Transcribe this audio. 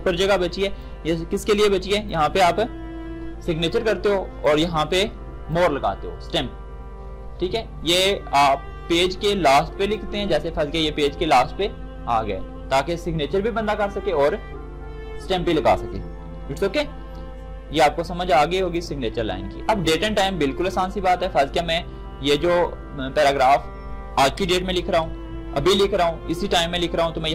पर जगह बची है, ये किसके लिए बची है, यहाँ पे आप सिग्नेचर करते हो और यहाँ पे मोर लगाते हो, स्टैम्प, ठीक है। ये आप पेज के लास्ट पे लिखते हैं, जैसे फंस गए ये पेज के लास्ट पे आ गए, ताकि सिग्नेचर भी बंदा कर सके और स्टैम्प भी लगा सके। इट्स ओके, ये आपको समझ आ गई होगी सिग्नेचर लाइन की। अब डेट एंड टाइम बिल्कुल आसान सी बात है। फर्ज क्या मैं ये जो पैराग्राफ आज की डेट में लिख रहा हूँ, अभी लिख रहा हूँ, इसी टाइम में लिख रहा हूँ, तो मैं